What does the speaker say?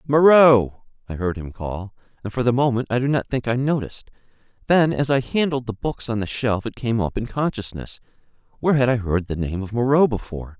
"Moreau!" I heard him call, and for the moment I do not think I noticed. Then, as I handled the books on the shelf, it came up in consciousness. Where had I heard the name of Moreau before?